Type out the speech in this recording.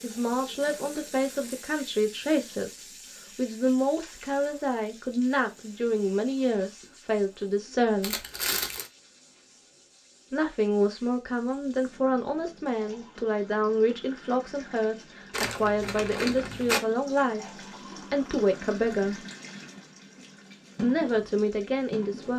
His march left on the face of the country traces which the most careless eye could not, during many years, fail to discern. Nothing was more common than for an honest man to lie down rich in flocks and herds acquired by the industry of a long life, and to wake a beggar, never to meet again in this world.